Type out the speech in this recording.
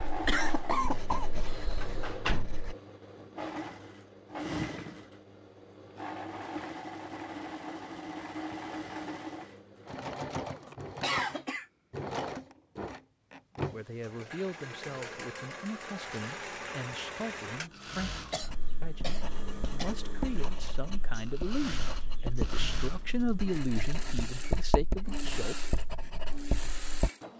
where they have revealed themselves with an unaccustomed and startling frankness. Strategy must create some kind of illusion, and the destruction of the illusion, even for the sake of the joke,